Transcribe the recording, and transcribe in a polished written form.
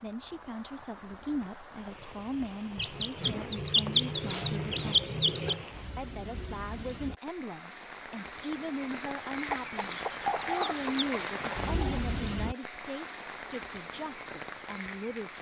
Then she found herself looking up at a tall man whose white hair and kindly smile gave her confidence. Read that a flag was an emblem, and even in her unhappiness, Sylvia knew that the emblem of the United States stood for justice and liberty.